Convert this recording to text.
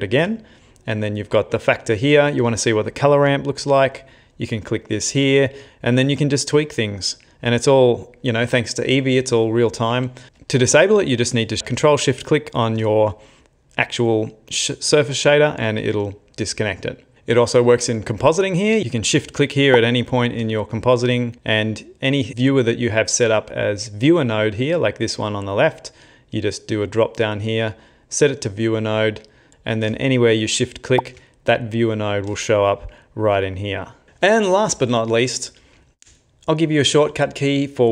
again. And then you've got the factor here. You want to see what the color ramp looks like. You can click this here, and then you can just tweak things. And it's all, you know, thanks to Eevee, it's all real time. To disable it, you just need to Control-Shift-Click on your actual surface shader and it'll disconnect it. It also works in compositing here. You can Shift-Click here at any point in your compositing, and any viewer that you have set up as viewer node here, like this one on the left, you just do a drop down here, set it to viewer node, and then anywhere you Shift-Click, that viewer node will show up right in here. And last but not least, I'll give you a shortcut key for